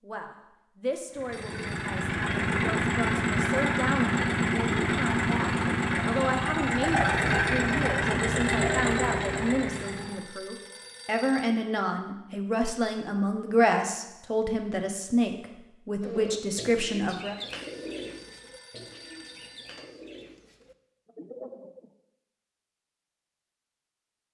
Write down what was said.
Well, this story will be because both books were so down on me that although I haven't made it for 3 years ever since I found out that the minister didn't approve. Ever and anon, a rustling among the grass told him that a snake, with which description of